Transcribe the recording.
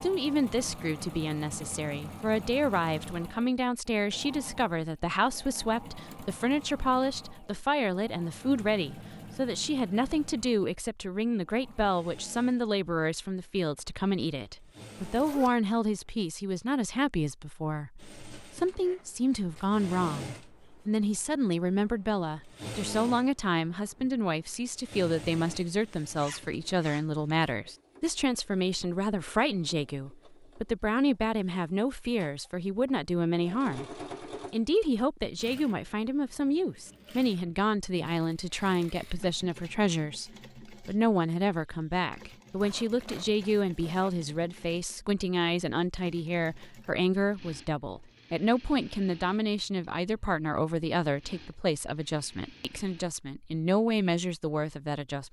So even this grew to be unnecessary, for a day arrived when coming downstairs she discovered that the house was swept, the furniture polished, the fire lit, and the food ready, so that she had nothing to do except to ring the great bell which summoned the laborers from the fields to come and eat it. But though Warren held his peace, he was not as happy as before. Something seemed to have gone wrong. And then he suddenly remembered Bella. After so long a time, husband and wife ceased to feel that they must exert themselves for each other in little matters. This transformation rather frightened Jegu, but the brownie bade him have no fears, for he would not do him any harm. Indeed, he hoped that Jegu might find him of some use. Many had gone to the island to try and get possession of her treasures, but no one had ever come back. But when she looked at Jegu and beheld his red face, squinting eyes, and untidy hair, her anger was double. At no point can the domination of either partner over the other take the place of adjustment. An adjustment in no way measures the worth of that adjustment.